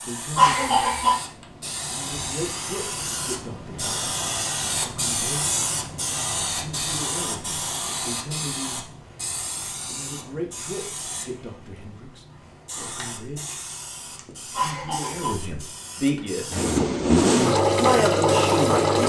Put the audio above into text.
Great trip, skip Dr. Hendricks. Breckenridge. Into the air with him. Beat you. My other machine.